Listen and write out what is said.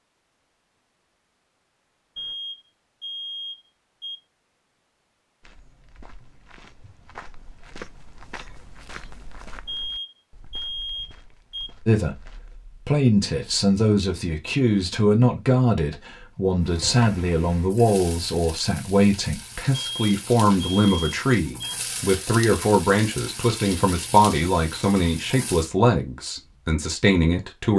Thither, plaintiffs and those of the accused who are not guarded wandered sadly along the walls or sat waiting. Peskily formed limb of a tree, with 3 or 4 branches twisting from its body like so many shapeless legs, and sustaining it 2